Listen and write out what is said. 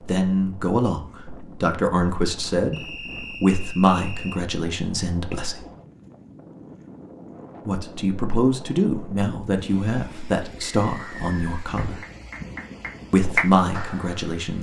Then go along, Dr. Arnquist said, with my congratulations and blessing. What do you propose to do now that you have that star on your collar? With my congratulations